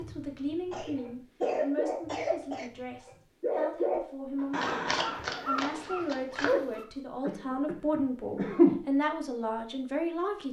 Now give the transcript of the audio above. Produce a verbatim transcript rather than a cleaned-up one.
to the gleaming plume, and most magnificently dressed, held her before him on the horse, and lastly rode through the wood to the old town of Bordenburg, and that was a large and very lively